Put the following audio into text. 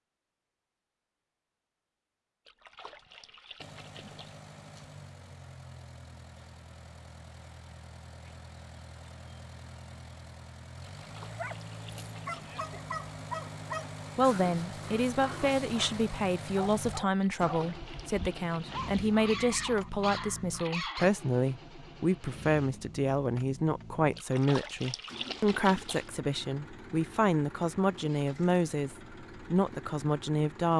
"Well then, it is but fair that you should be paid for your loss of time and trouble," said the Count, and he made a gesture of polite dismissal. "Personally, we prefer Mr. DL when he is not quite so military. In Crafts exhibition, we find the cosmogony of Moses, not the cosmogony of Darwin.